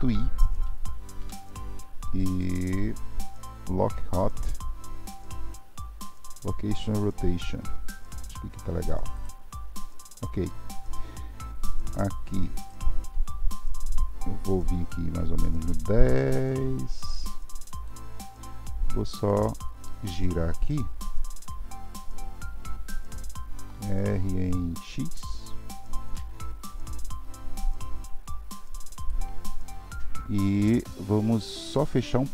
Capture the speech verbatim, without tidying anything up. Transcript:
Tui e Lock Hot Location Rotation. Acho que aqui tá legal. Ok. Aqui eu vou vir aqui mais ou menos no dez. Vou só girar aqui R em X. E vamos só fechar um